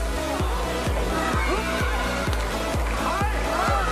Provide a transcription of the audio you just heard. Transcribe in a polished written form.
(no speech)